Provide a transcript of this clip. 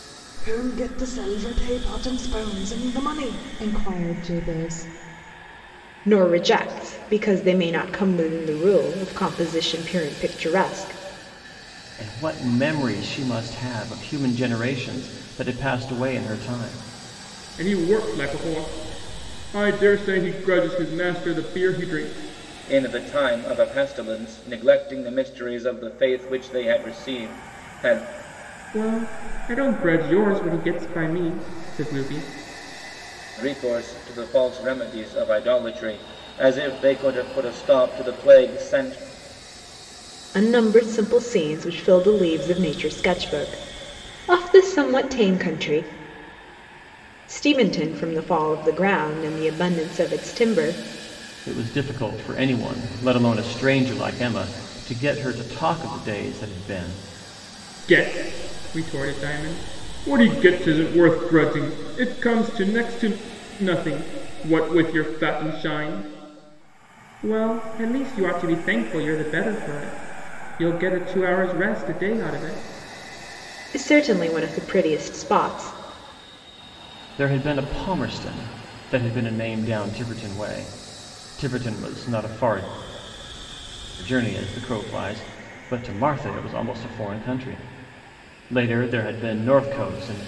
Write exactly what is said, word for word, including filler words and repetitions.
Who'll get the silver teapot and spoons and the money? Inquired Jabez. Nor reject, because they may not come within the rule of composition pure and picturesque. And what memories she must have of human generations that had passed away in her time. And he works like a horse. I dare say he grudges his master the beer he drinks. In the time of a pestilence, neglecting the mysteries of the faith which they had received, had... Well, I don't grudge yours when he gets by me, says Lucy. Recourse to the false remedies of idolatry, as if they could have put a stop to the plague sent. Unnumbered simple scenes which fill the leaves of nature's sketchbook. Off this somewhat tame country, Steventon, from the fall of the ground and the abundance of its timber. It was difficult for anyone, let alone a stranger like Emma, to get her to talk of the days that had been. Get, retorted Diamond. What he gets isn't worth grudging. It comes to next to nothing, what with your fat and shine. Well, at least you ought to be thankful you're the better for it. You'll get a two hours rest a day out of it. It's certainly one of the prettiest spots. There had been a Palmerston that had been a name down Tiverton way. Tiverton was not a far journey as the crow flies, but to Martha it was almost a foreign country. Later there had been Northcotes and